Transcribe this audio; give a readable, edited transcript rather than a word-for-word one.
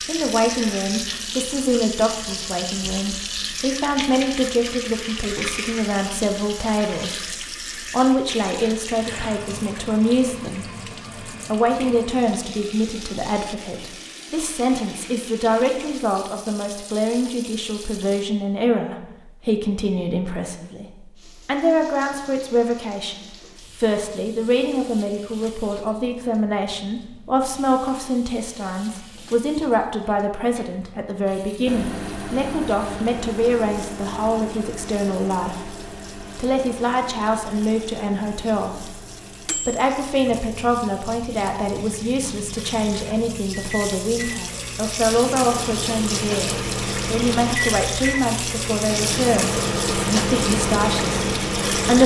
In the waiting room, this was Una's doctor's waiting room, we found many dejected-looking people sitting around several tables, on which lay illustrated papers meant to amuse them, awaiting their turns to be admitted to the advocate. This sentence is the direct result of the most glaring judicial perversion and error, he continued impressively. And there are grounds for its revocation. Firstly, the reading of the medical report of the examination of Smelkoff's intestines was interrupted by the President at the very beginning. Nekhludoff meant to rearrange the whole of his external life, to let his large house and move to an hotel. But Agrafena Petrovna pointed out that it was useless to change anything before the winter, else they'll all go off for a change of air. Then you may have to wait 2 months before they return, and thick moustaches.